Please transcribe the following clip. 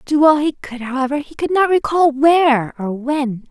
Well, he could, however, he could not recall where or when.